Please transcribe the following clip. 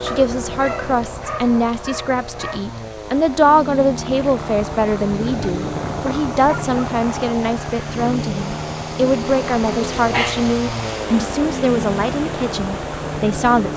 She gives us hard crusts and nasty scraps to eat, and the dog under the table fares better than we do, for he does sometimes get a nice bit thrown to him. It would break our mother's heart if she knew it, and as soon as there was a light in the kitchen they saw that